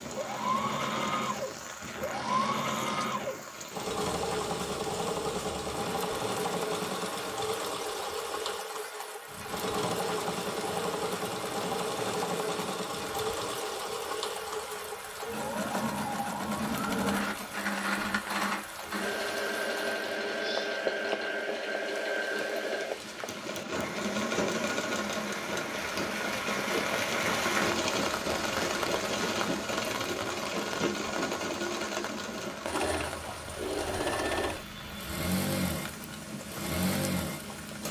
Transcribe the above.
(no speech)